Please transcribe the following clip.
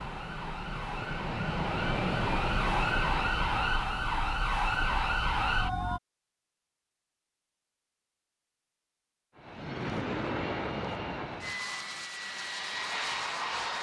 (no speech)